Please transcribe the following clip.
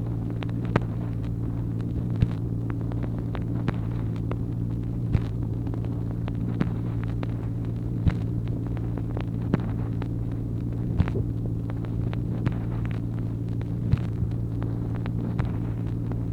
(no speech)